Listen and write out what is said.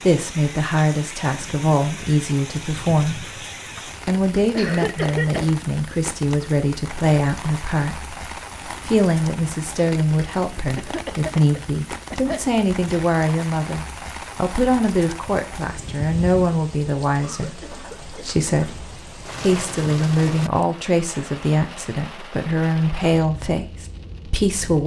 This made the hardest task of all easier to perform. And when David met her in the evening, Christy was ready to play out her part, feeling that Mrs. Sterling would help her if need be. Don't say anything to worry your mother. I'll put on a bit of court plaster and no one will be the wiser, she said, hastily removing all traces of the accident but her own pale face. Peaceful